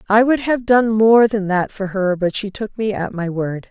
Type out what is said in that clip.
I would have done more than that for her, but she took me at my word.